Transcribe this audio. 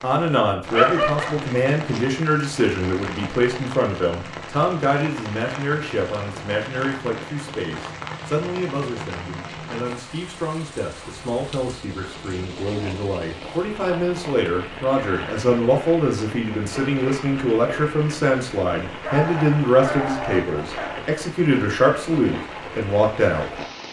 On and on, through every possible command, condition, or decision that would be placed in front of him, Tom guided his imaginary ship on its imaginary flight through space. Suddenly a buzzer sounded, and on Steve Strong's desk, a small teleceiver screen glowed into life. 45 minutes later, Roger, as unmuffled as if he'd been sitting listening to a lecture from the sand slide, handed in the rest of his papers, executed a sharp salute, and walked out.